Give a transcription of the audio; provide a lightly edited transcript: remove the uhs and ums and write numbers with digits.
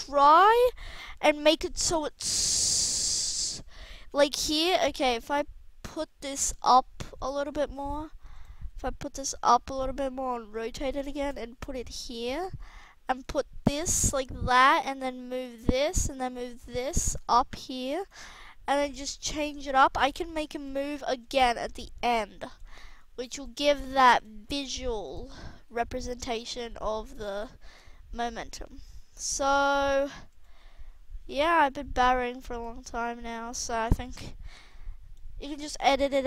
try and make it so it's like here. Okay, if I put this up a little bit more, and rotate it again and put it here, and put this like that, and then move this, and then move this up here, and then just change it up, I can make him move again at the end, which will give that visual representation of the momentum. So yeah, I've been barring for a long time now, so I think you can just edit it